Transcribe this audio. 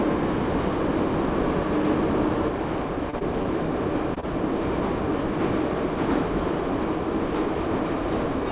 (no speech)